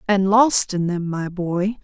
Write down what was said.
and lost in them, my boy.